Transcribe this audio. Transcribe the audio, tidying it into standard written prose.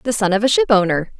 the son of a ship owner.